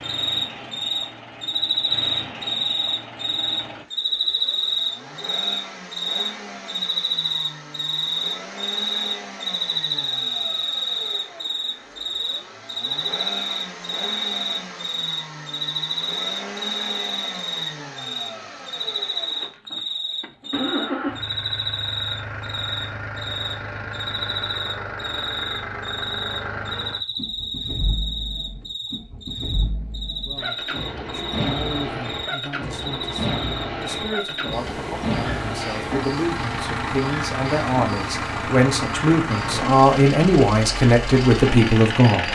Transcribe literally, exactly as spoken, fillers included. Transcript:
Kings and their armies, when such movements are in any wise connected with the people of God.